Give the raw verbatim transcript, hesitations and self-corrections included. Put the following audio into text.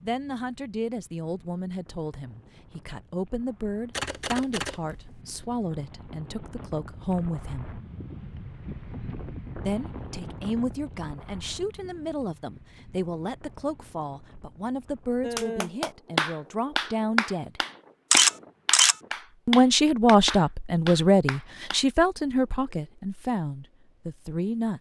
Then the hunter did as the old woman had told him. He cut open the bird, found its heart, swallowed it, and took the cloak home with him. Then take aim with your gun and shoot in the middle of them. They will let the cloak fall, but one of the birds will be hit and will drop down dead. When she had washed up and was ready, she felt in her pocket and found the three nuts.